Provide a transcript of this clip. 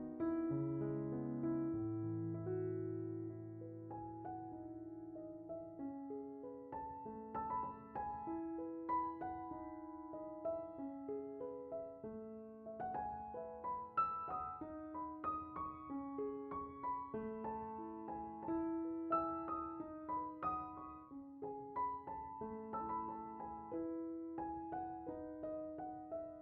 (no speech)